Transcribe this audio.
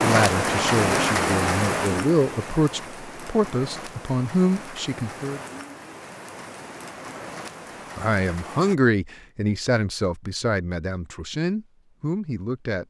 The latter, to show that she bore no ill will, approached Porthos, upon whom she conferred. "I am hungry," and he sat himself beside Madame Truchen, whom he looked at